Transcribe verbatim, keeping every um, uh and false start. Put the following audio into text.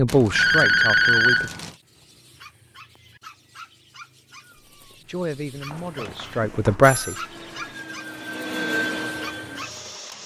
the ball straight after a week of joy of even a moderate stroke with the brassy.